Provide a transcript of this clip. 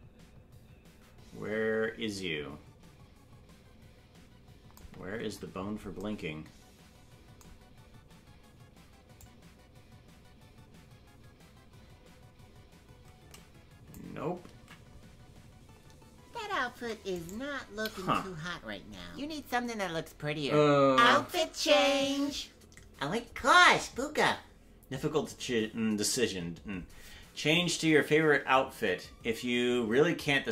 Where is you? Where is the bone for blinking? Nope. That outfit is not looking too hot right now. You need something that looks prettier. Outfit change! Oh my gosh, Puka! Difficult decision. Change to your favorite outfit. If you really can't